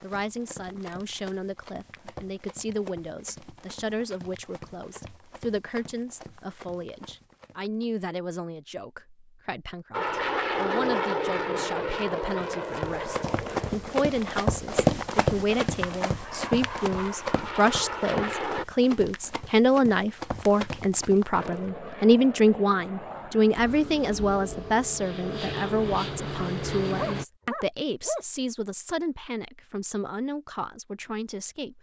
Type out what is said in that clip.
The rising sun now shone on the cliff, and they could see the windows, the shutters of which were closed, through the curtains of foliage. "I knew that it was only a joke," cried Pencroft, "but one of the jokers shall pay the penalty for the rest." Employed in houses, they could wait at table, sweep rooms, brush clothes, clean boots, handle a knife, fork, and spoon properly, and even drink wine, doing everything as well as the best servant that ever walked upon 2 legs. The apes, seized with a sudden panic from some unknown cause, were trying to escape.